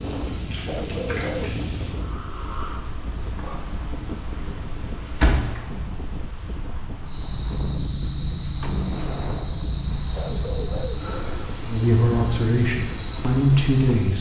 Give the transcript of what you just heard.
Leave our observation. 1 in 2 days.